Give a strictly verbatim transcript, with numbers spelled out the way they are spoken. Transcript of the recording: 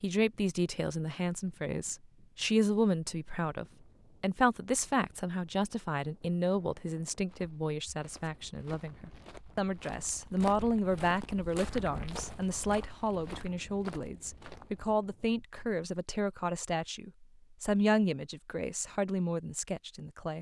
He draped these details in the handsome phrase, "She is a woman to be proud of," and felt that this fact somehow justified and ennobled his instinctive boyish satisfaction in loving her. Summer dress, the modeling of her back and of her lifted arms, and the slight hollow between her shoulder blades, recalled the faint curves of a terracotta statue, some young image of grace hardly more than sketched in the clay.